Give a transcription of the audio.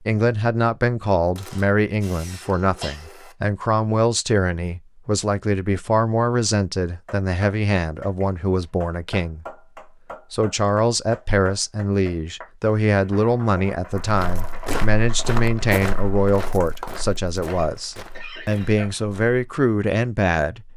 England had not been called Merry England for nothing, and Cromwell's tyranny was likely to be far more resented than the heavy hand of one who was born a king. So Charles at Paris and Liege, though he had little money at the time, managed to maintain a royal court such as it was. And being so very crude and bad,